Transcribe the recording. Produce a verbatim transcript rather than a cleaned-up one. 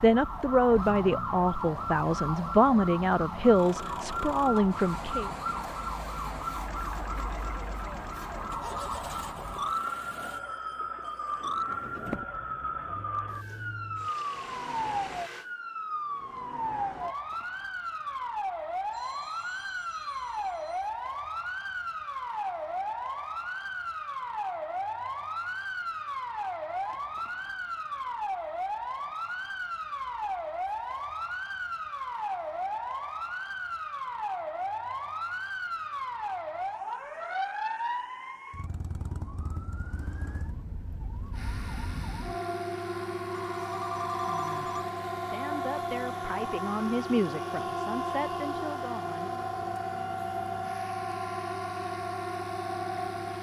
Then up the road by the awful thousands, vomiting out of hills, sprawling from caves. Piping on his music from sunset until dawn.